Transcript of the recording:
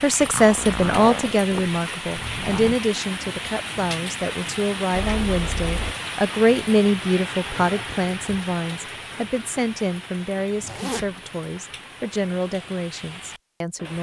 Her success had been altogether remarkable, and in addition to the cut flowers that were to arrive on Wednesday, a great many beautiful potted plants and vines had been sent in from various conservatories for general decorations, answered